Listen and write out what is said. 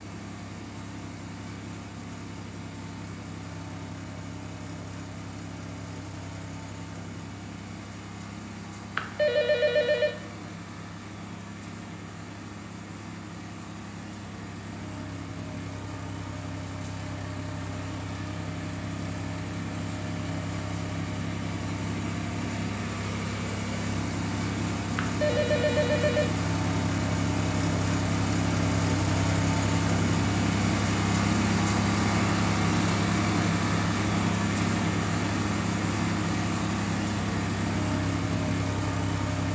(no speech)